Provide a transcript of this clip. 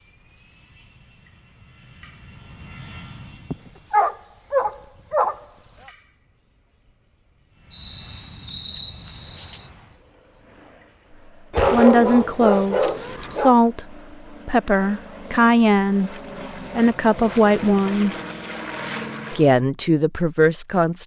One dozen cloves, salt, pepper, cayenne, and a cup of white wine. Again, to the perverse consternation